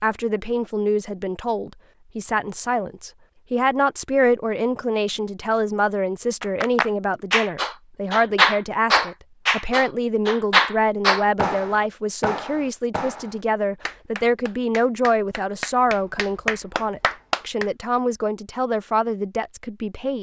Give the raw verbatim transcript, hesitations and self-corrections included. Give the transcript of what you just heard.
After the painful news had been told, he sat in silence. He had not spirit or inclination to tell his mother and sister anything about the dinner. They hardly cared to ask it. Apparently, the mingled thread in the web of their life was so curiously twisted together that there could be no joy without a sorrow coming close upon it. That Tom was going to tell their father the debts could be paid.